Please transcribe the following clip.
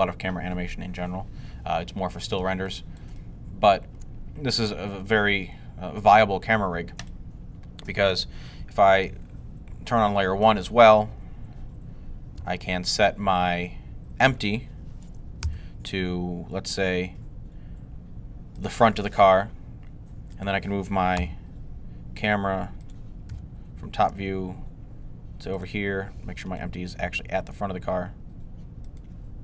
lot of camera animation in general. It's more for still renders. But this is a very viable camera rig, because if I turn on layer 1 as well, I can set my empty to, let's say, the front of the car, and then I can move my camera from top view to over here, make sure my empty is actually at the front of the car.